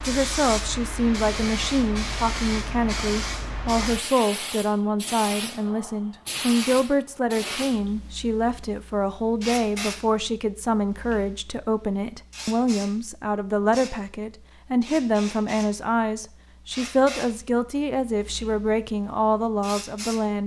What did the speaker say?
To herself she seemed like a machine talking mechanically, while her soul stood on one side and listened. When Gilbert's letter came, she left it for a whole day before she could summon courage to open it. Williams out of the letter packet and hid them from Anna's eyes. She felt as guilty as if she were breaking all the laws of the land.